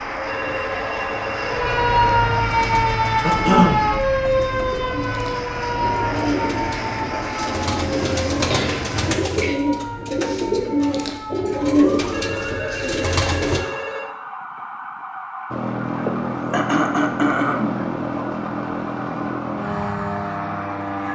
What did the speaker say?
(no speech)